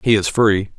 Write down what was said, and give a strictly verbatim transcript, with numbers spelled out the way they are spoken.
He is free.